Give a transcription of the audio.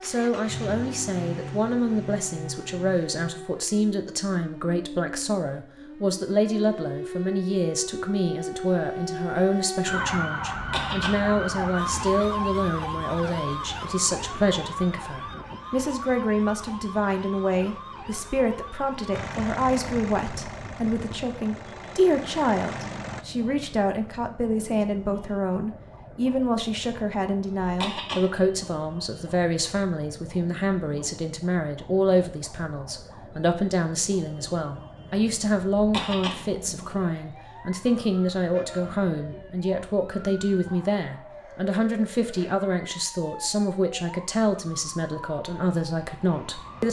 So I shall only say that one among the blessings which arose out of what seemed at the time great black sorrow was that Lady Ludlow for many years took me, as it were, into her own especial charge, and now, as I lie still and alone in my old age, it is such a pleasure to think of her. Mrs. Gregory must have divined, in a way, the spirit that prompted it, for her eyes grew wet, and with a choking, "Dear child!" she reached out and caught Billy's hand in both her own, even while she shook her head in denial. There were coats of arms of the various families with whom the Hanburys had intermarried all over these panels, and up and down the ceiling as well. I used to have long, hard fits of crying, and thinking that I ought to go home, and yet what could they do with me there? And 150 other anxious thoughts, some of which I could tell to Mrs. Medlicott, and others I could not.